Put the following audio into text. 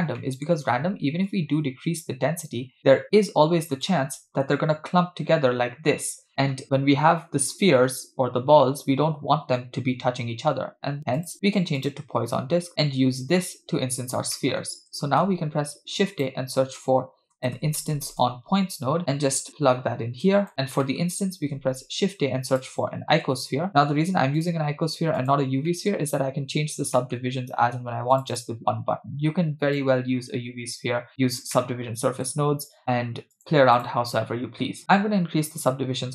random is because random, even if we do decrease the density, there is always the chance that they're going to clump together like this. And when we have the spheres or the balls, we don't want them to be touching each other. And hence, we can change it to Poisson disk and use this to instance our spheres. So now we can press Shift-A and search for an instance on points node and just plug that in here. And for the instance, we can press Shift-A and search for an icosphere. Now, the reason I'm using an icosphere and not a UV sphere is that I can change the subdivisions as and when I want just with one button. You can very well use a UV sphere, use subdivision surface nodes, and play around howsoever you please. I'm going to increase the subdivisions